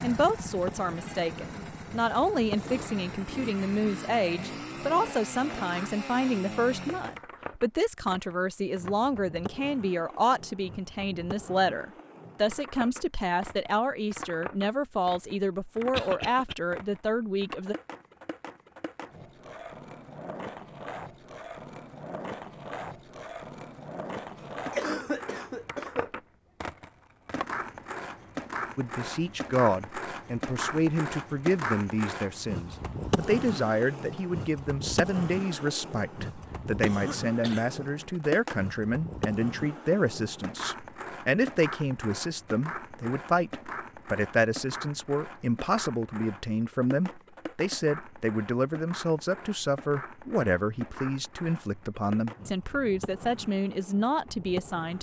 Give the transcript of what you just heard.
and both sorts are mistaken, not only in fixing and computing the moon's age, but also sometimes in finding the first month. But this controversy is longer than can be or ought to be contained in this letter. Thus it comes to pass that our Easter never falls either before or after the 3rd week of the would beseech God and persuade him to forgive them these their sins. But they desired that he would give them 7 days' respite, that they might send ambassadors to their countrymen and entreat their assistance. And if they came to assist them, they would fight. But if that assistance were impossible to be obtained from them, they said they would deliver themselves up to suffer whatever he pleased to inflict upon them. And proves that such moon is not to be assigned